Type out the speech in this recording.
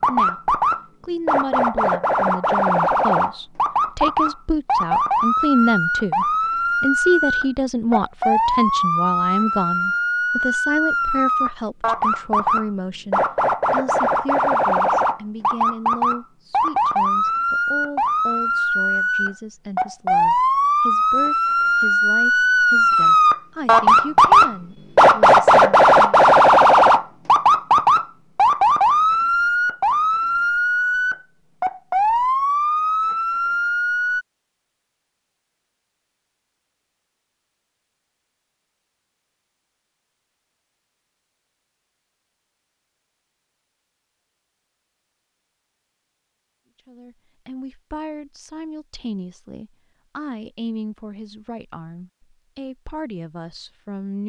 Now, clean the mud and blood from the gentleman's clothes. Take his boots out and clean them too, and see that he doesn't want for attention while I am gone." With a silent prayer for help to control her emotion, Elsie cleared her voice and began in low, sweet tones the old story of Jesus and his love, his birth, his life, his death. "I think you can," was the sound. Each other, and we fired simultaneously, I aiming for his right arm. A party of us from